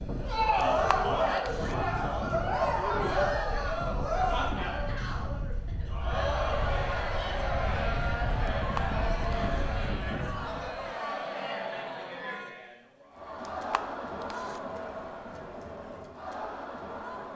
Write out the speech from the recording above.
(no speech)